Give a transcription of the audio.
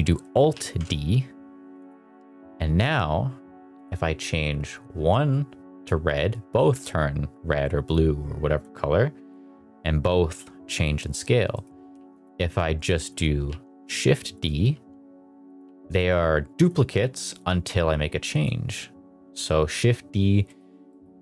You do Alt-D. And now, if I change one to red, both turn red or blue or whatever color, and both change in scale. If I just do Shift-D, they are duplicates until I make a change. So Shift-D